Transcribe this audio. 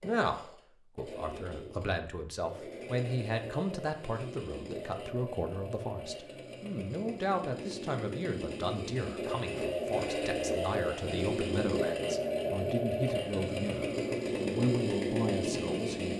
Now, quoth Arthur, Leblanc to himself, when he had come to that part of the road that cut through a corner of the forest. No doubt at this time of year the dun deer are coming from forest depths nigher to the open meadowlands. I didn't hit it well enough. When we were by ourselves, he